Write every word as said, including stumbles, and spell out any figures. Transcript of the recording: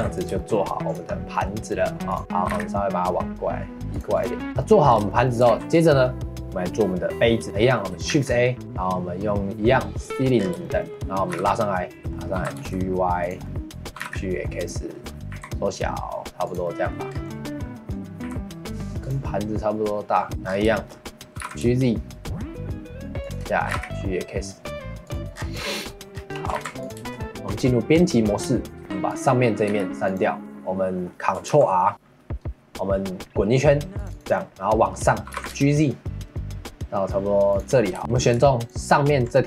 这样子就做好我们的盘子了啊。好，我们稍微把它往过来移过来一点。那做好我们盘子之后，接着呢，我们来做我们的杯子。一样，我们 Shift A， 然后我们用一样 Ceiling 的，然后我们拉上来，拉上来 G Y G X 缩小，差不多这样吧，跟盘子差不多大。那一样 G Z 下来 G X。好，我们进入编辑模式，我们把上面这一面删掉，我们 Ctrl R， 我们滚一圈，这样，然后往上 G Z 到差不多这里好，我们选中上面这